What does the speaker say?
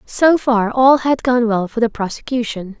So far all had gone well for the prosecution.